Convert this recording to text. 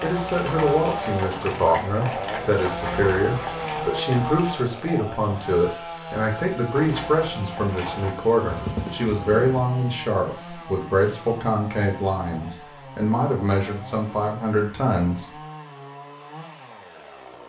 "It is set her to waltzing, Mr. Faulkner," said his superior, "but she improves her speed upon 't, and I think the breeze freshens from this new quarter." She was very long and sharp, with graceful concave lines, and might have measured some 500 tons.